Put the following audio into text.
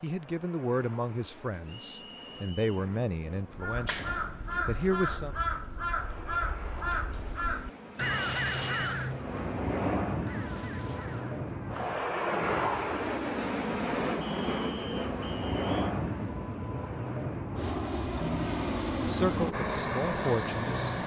He had given the word among his friends, and they were many and influential, that here was some... circle of small fortunes